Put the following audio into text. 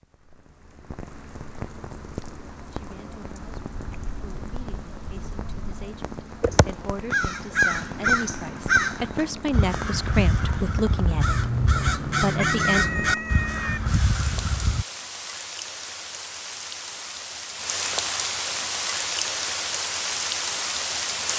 She ran to her husband, who, immediately hastening to his agent, had ordered him to sell at any price. At first my neck was cramped with looking at it, but at the end